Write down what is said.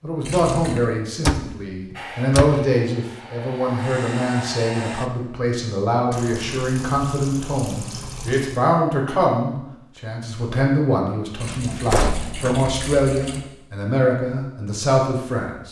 But it was brought home very insistently, and in those days, if ever one heard a man say in a public place in a loud, reassuring, confident tone, "It's bound to come," chances were 10 to 1 he was talking fly from Australia and America and the south of France.